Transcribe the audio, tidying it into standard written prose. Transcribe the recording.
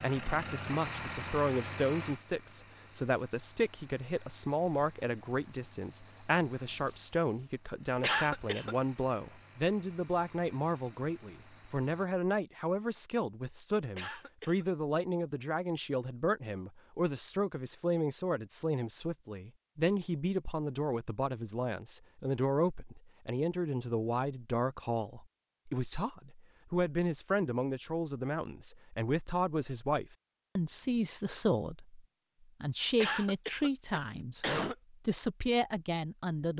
and he practiced much with the throwing of stones and sticks, so that with a stick he could hit a small mark at a great distance, and with a sharp stone he could cut down a sapling at one blow. Then did the Black Knight marvel greatly, for never had a knight, however skilled, withstood him, for either the lightning of the dragon shield had burnt him, or the stroke of his flaming sword had slain him swiftly. Then he beat upon the door with the butt of his lance, and the door opened, and he entered into the wide, dark hall. It was Tod, who had been his friend among the trolls of the mountains, and with Tod was his wife. And seized the sword, and shaking it 3 times, disappear again under